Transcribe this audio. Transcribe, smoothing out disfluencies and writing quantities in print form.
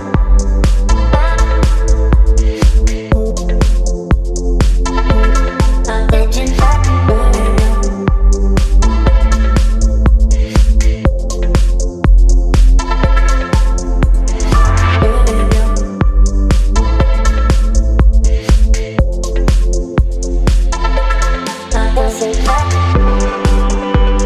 (no speech)